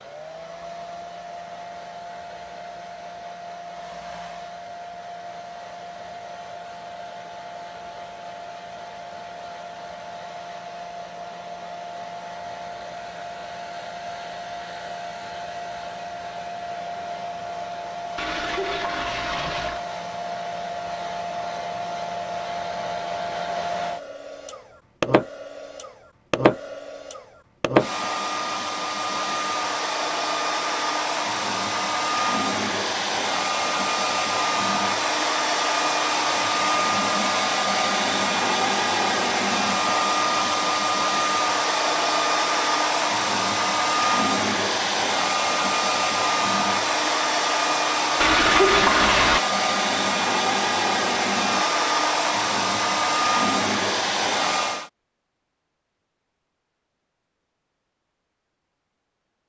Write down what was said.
(no speech)